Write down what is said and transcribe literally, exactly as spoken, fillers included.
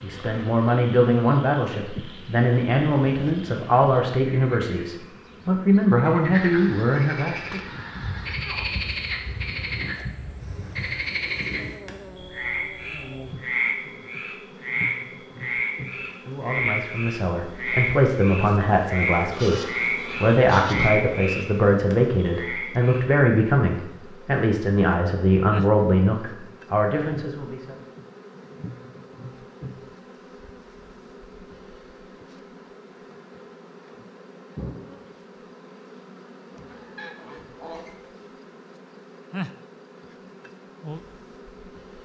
We spend more money building one battleship than in the annual maintenance of all our state universities. But remember how unhappy we were in her last trip. Drew all the mice from the cellar and placed them upon the hats in a glass case, where they occupied the places the birds had vacated, and looked very becoming, at least in the eyes of the unworldly Nook. Our differences will be settled.